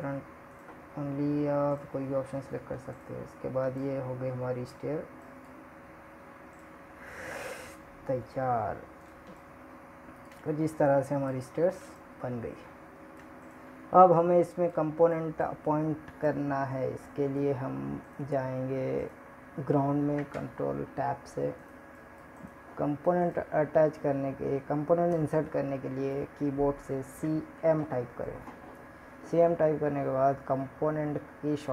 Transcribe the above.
Only आप कोई भी ऑप्शन सेलेक्ट कर सकते हो। इसके बाद ये हो गई हमारी स्टेयर तैयार। तो जिस तरह से हमारी स्टेयर्स बन गई। अब हमें इसमें कंपोनेंट अपॉइंट करना है। इसके लिए हम जाएंगे ग्राउंड में कंट्रोल टैब से कंपोनेंट अटैच करने के कंपोनेंट इंसर्ट करने के लिए कीबोर्ड से CM टाइप करें। CM टाइप करने के बाद कंपोनेंट की